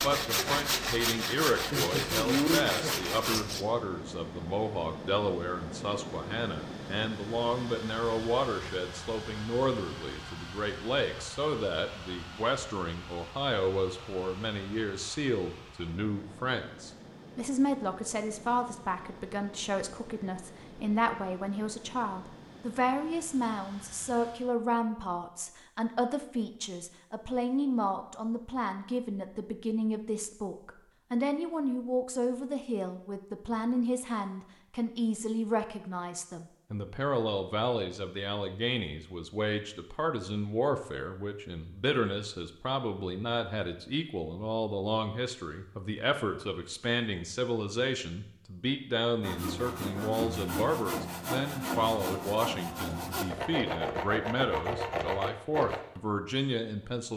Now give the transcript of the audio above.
But the French-hating Iroquois held fast the upper waters of the Mohawk, Delaware, and Susquehanna, and the long but narrow watershed sloping northerly to the Great Lakes, so that the westering Ohio was for many years sealed to New France. Mrs. Medlock had said his father's back had begun to show its crookedness in that way when he was a child. The various mounds, circular ramparts, and other features are plainly marked on the plan given at the beginning of this book, and anyone who walks over the hill with the plan in his hand can easily recognize them. In the parallel valleys of the Alleghanies was waged a partisan warfare which in bitterness has probably not had its equal in all the long history of the efforts of expanding civilization to beat down the encircling walls of barbarism. Then followed Washington's defeat at Great Meadows, July 4th. Virginia and Pennsylvania